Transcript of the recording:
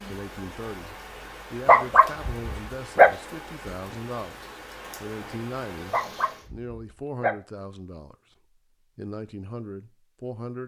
In 1830, the average capital invested was $50,000. In 1890, nearly $400,000. In 1900,